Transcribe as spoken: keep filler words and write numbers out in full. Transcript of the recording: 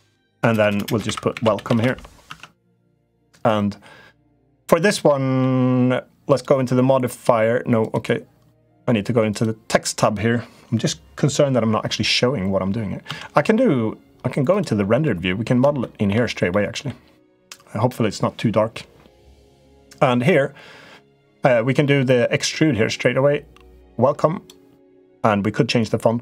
And then we'll just put welcome here. And for this one, let's go into the modifier. No, okay. I need to go into the text tab here. I'm just concerned that I'm not actually showing what I'm doing here. I can do, I can go into the rendered view. We can model it in here straight away, actually. Hopefully it's not too dark. And here, uh, we can do the extrude here straight away. Welcome. And we could change the font